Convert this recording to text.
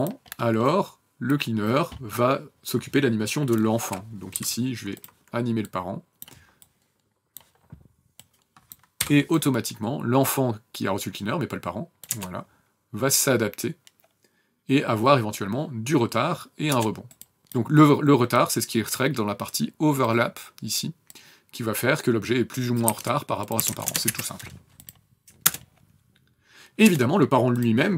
alors le cleaner va s'occuper de l'animation de l'enfant. Donc ici, je vais animer le parent. Et automatiquement, l'enfant qui a reçu le cleaner, mais pas le parent, voilà, va s'adapter et avoir éventuellement du retard et un rebond. Donc le retard, c'est ce qui est extrait dans la partie overlap, ici, qui va faire que l'objet est plus ou moins en retard par rapport à son parent. C'est tout simple. Et évidemment, le parent lui-même,